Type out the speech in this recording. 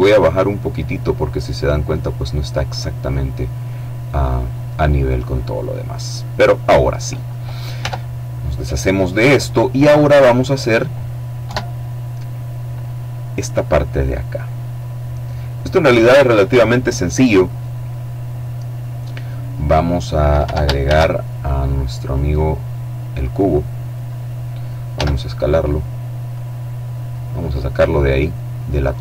Voy a bajar un poquitito porque si se dan cuenta pues no está exactamente a nivel con todo lo demás. Pero ahora sí. Nos deshacemos de esto y ahora vamos a hacer esta parte de acá. Esto en realidad es relativamente sencillo. Vamos a agregar a nuestro amigo el cubo. Vamos a escalarlo. Vamos a sacarlo de ahí, de la